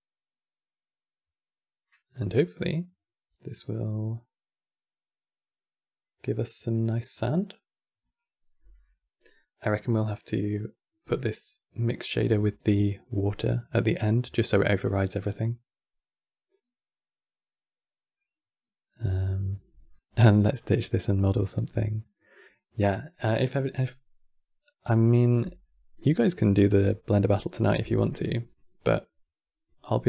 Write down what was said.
And hopefully this will give us some nice sand. I reckon we'll have to put this mix shader with the water at the end, just so it overrides everything. And let's ditch this and model something. Yeah, I mean, you guys can do the Blender battle tonight if you want to, but I'll be